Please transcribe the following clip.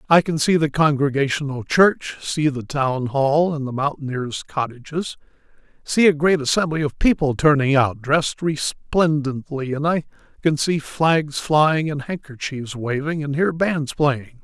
I can see the Congregational Church, see the Town Hall and the Mountaineers' cottages, see a great assembly of people turning out, dressed resplendently, and I can see flags flying and handkerchiefs waving and hear bands playing.